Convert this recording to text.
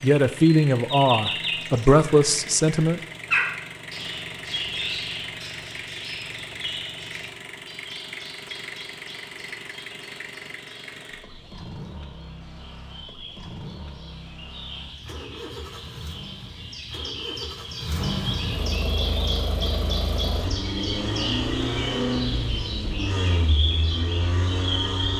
yet a feeling of awe, a breathless sentiment.